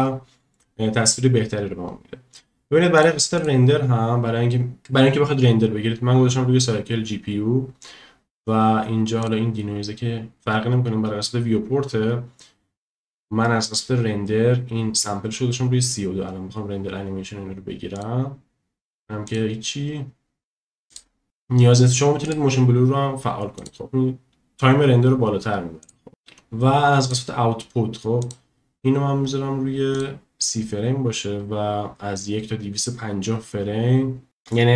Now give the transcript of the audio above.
تصویر بهتری رو به ما میده. ببینید برای قسمت رندر هم برای اینکه بخواید رندر بگیرید من گذاشتم روی سایکل جی پی یو و اینجا حالا این دینویزه که فرقی نمی‌کنه برای قسمت ویوپورت من از قسمت رندر این سامپل شو گذاشتم روی 32. الان میخوام رندر انیمیشن این رو بگیرم هم که هیچی نیاز نیست. شما میتونید موشن بلور رو هم فعال کنید. خب این تایم رندر رو بالاتر میبره. و از قسمت اوتپوت خب اینو من میذارم روی 30 فریم باشه و از 1 تا 250 فریم، یعنی